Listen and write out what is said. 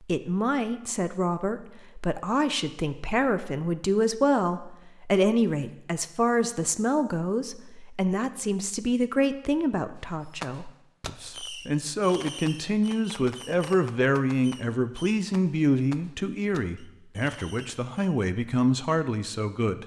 "It might," said Robert, "but I should think paraffin would do as well, at any rate as far as the smell goes, and that seems to be the great thing about tacho." And so it continues with ever-varying, ever-pleasing beauty to Erie, after which the highway becomes hardly so good.